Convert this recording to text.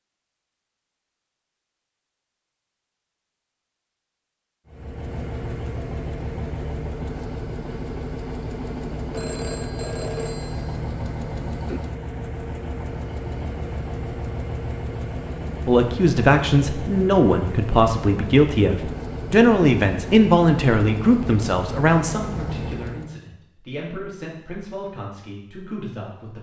Accused of actions no one could possibly be guilty of. General events involuntarily group themselves around some particular incident. The Emperor sent Prince Volkonsky to Kutuzov with the